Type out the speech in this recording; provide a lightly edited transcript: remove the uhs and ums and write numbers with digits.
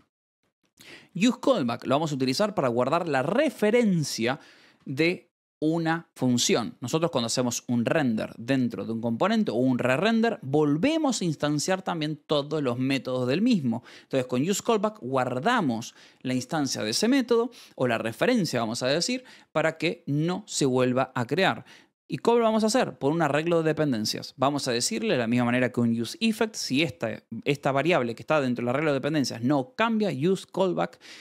useCallback lo vamos a utilizar para guardar la referencia de una función. Nosotros cuando hacemos un render dentro de un componente o un re-render, volvemos a instanciar también todos los métodos del mismo. Entonces con useCallback guardamos la instancia de ese método o la referencia, vamos a decir, para que no se vuelva a crear. ¿Y cómo lo vamos a hacer? Por un arreglo de dependencias. Vamos a decirle de la misma manera que un useEffect, si esta variable que está dentro del arreglo de dependencias no cambia, useCallback